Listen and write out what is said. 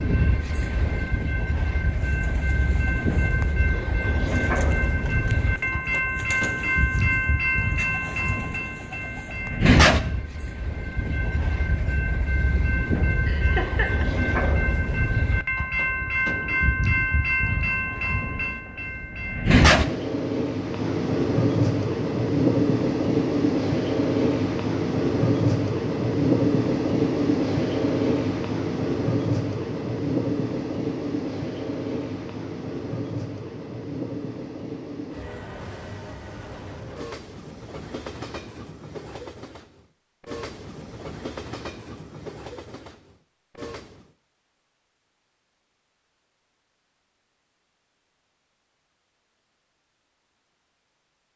(no speech)